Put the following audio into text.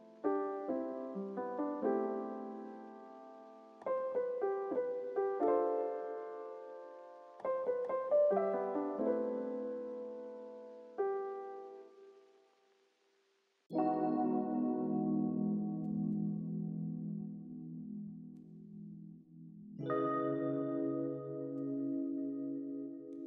(no speech)